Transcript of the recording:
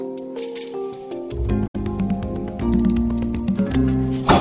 (no speech)